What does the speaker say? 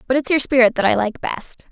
but it's your spirit that I like best.